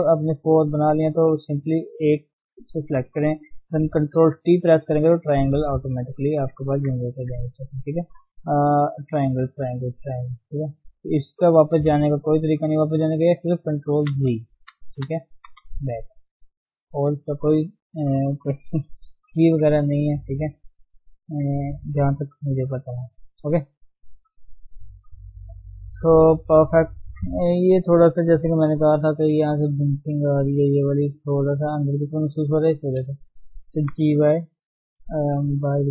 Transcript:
आपने 4 बना लिया तो सिंपली एक से सिलेक्ट करें, देन कंट्रोल T प्रेस करेंगे तो ट्रायंगल ऑटोमेटिकली आपके पास जनरेट हो जाएगा। ठीक है, ट्रायंगल ठीक है। तो इसका वापस जाने का कोई तरीका नहीं, वापस जाने का सिर्फ कंट्रोल G। ठीक है, बैक, और इसका कोई की वगैरह नहीं है। ठीक है, जहाँ तक मुझे पता है। Okay, so perfect. ये थोड़ा सा जैसे कि मैंने कहा था कि यहाँ से बिंसिंग आ रही है, ये वाली थोड़ा सा अंदर की तरफ महसूस हो रहा है इस वजह से। तो GY बाय